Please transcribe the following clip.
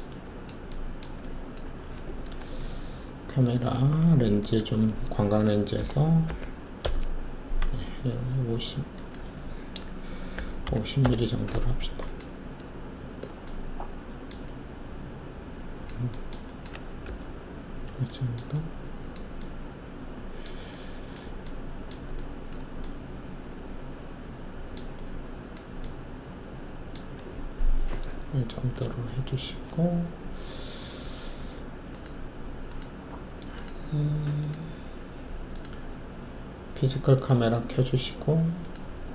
카메라 렌즈 좀 광각 렌즈에서 50mm 정도로 합시다. 이 정도. 이 정도로 해주시고, 피지컬 카메라 켜주시고,